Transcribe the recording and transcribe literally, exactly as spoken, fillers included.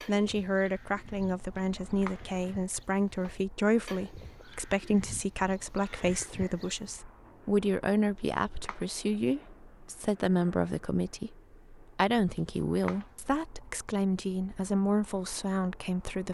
Then she heard a crackling of the branches near the cave and sprang to her feet joyfully, expecting to see Kadok's black face through the bushes. "Would your owner be apt to pursue you?" said the member of the committee. "I don't think he will." "What's that?" exclaimed Jean, as a mournful sound came through the